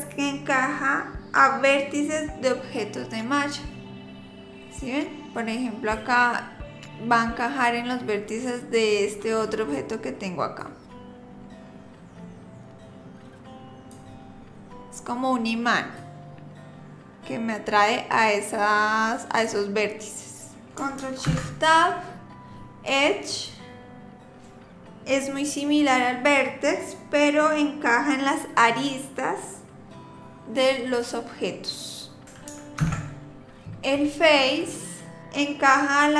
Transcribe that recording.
que encaja a vértices de objetos de malla. ¿Sí ven? Por ejemplo, acá va a encajar en los vértices de este otro objeto que tengo acá. Es como un imán que me atrae a esos vértices. Control Shift Tab, Edge. Es muy similar al vértex, pero encaja en las aristas de los objetos. El Face encaja a